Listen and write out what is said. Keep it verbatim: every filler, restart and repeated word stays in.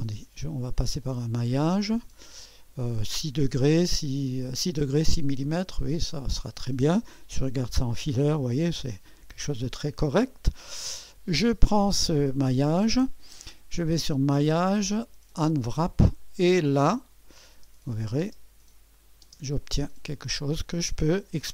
On va passer par un maillage. Euh, six degrés, six millimètres, oui, ça sera très bien. Si je regarde ça en filaire, vous voyez, c'est quelque chose de très correct. Je prends ce maillage, je vais sur maillage, unwrap, et là, vous verrez, j'obtiens quelque chose que je peux exporter.